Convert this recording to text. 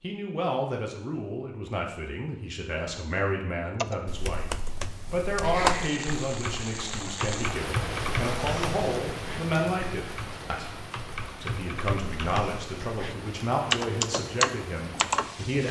He knew well that as a rule it was not fitting that he should ask a married man without his wife. But there are occasions on which an excuse can be given, and upon the whole, the man liked it. So he had come to acknowledge the trouble to which Mountjoy had subjected him, he had